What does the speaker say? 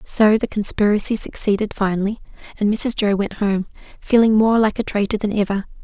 So the conspiracy succeeded finally, and Mrs. Joe went home, feeling more like a traitor than ever.